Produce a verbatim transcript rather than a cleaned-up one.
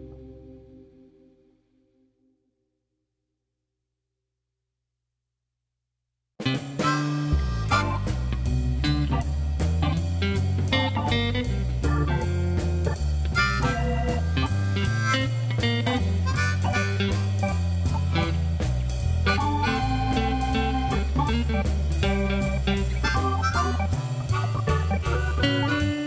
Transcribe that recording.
(no speech)